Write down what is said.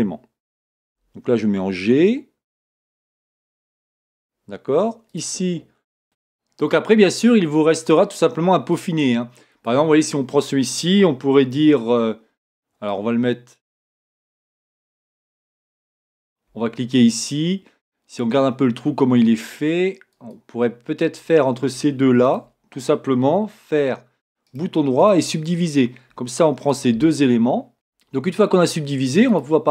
Donc là, je mets en G. D'accord? Ici. Donc après, bien sûr, il vous restera tout simplement à peaufiner. Hein. Par exemple, vous voyez, si on prend celui-ci, on pourrait dire... alors, on va le mettre... On va cliquer ici. Si on regarde un peu le trou, comment il est fait, on pourrait peut-être faire entre ces deux-là, tout simplement, faire bouton droit et subdiviser. Comme ça, on prend ces deux éléments. Donc, une fois qu'on a subdivisé, on va pouvoir